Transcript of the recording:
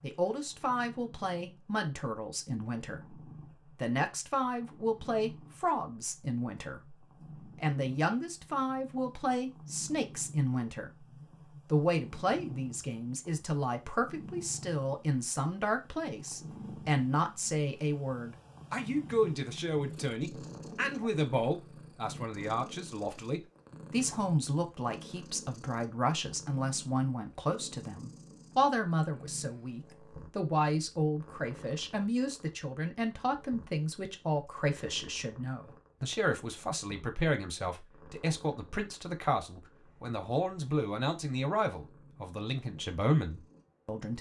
The oldest 5 will play mud turtles in winter. The next 5 will play frogs in winter. And the youngest 5 will play snakes in winter. The way to play these games is to lie perfectly still in some dark place and not say a word. "Are you going to the Sherwood tourney? And with a ball?" asked one of the archers loftily. These homes looked like heaps of dried rushes unless one went close to them. While their mother was so weak, the wise old crayfish amused the children and taught them things which all crayfishes should know. The sheriff was fussily preparing himself to escort the prince to the castle when the horns blew announcing the arrival of the Lincolnshire bowmen. Children